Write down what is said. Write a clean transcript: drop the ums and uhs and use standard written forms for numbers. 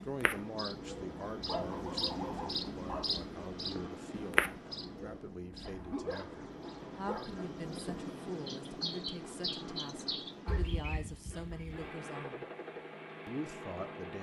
Destroy the marks, the art bar which reveals the blood all over the field, rapidly faded to nothing. How could he have been such a fool as to undertake such a task under the eyes of so many lookers-on? Ruth thought the